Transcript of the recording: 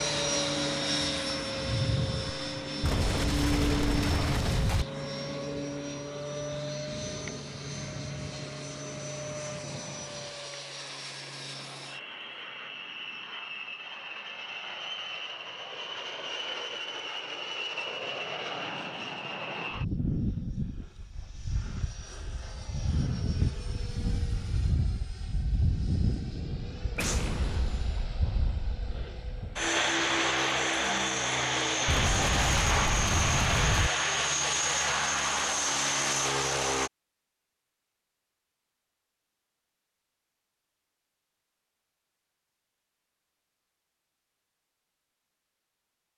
(no speech)